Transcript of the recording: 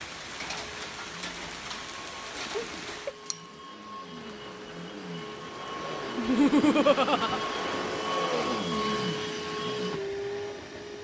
(no speech)